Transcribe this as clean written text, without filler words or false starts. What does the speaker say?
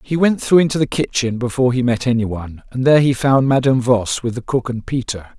He went through into the kitchen before he met anyone, and there he found Madame Voss with the cook and Peter.